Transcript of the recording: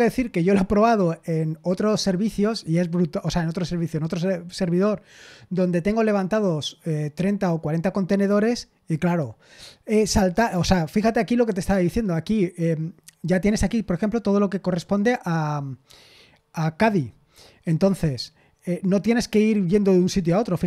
decir que yo lo he probado en otros servicios y es brutal, o sea, en otro servidor donde tengo levantados 30 o 40 contenedores y claro, o sea, fíjate aquí lo que te estaba diciendo, aquí ya tienes aquí, por ejemplo, todo lo que corresponde a Caddy. Entonces, no tienes que ir yendo de un sitio a otro.